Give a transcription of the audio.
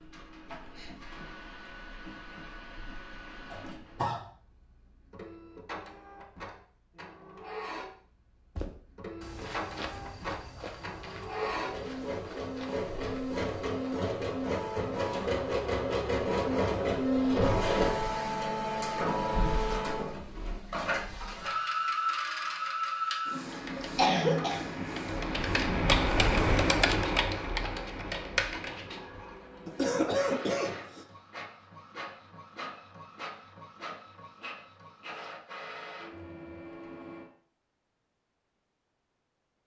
(no speech)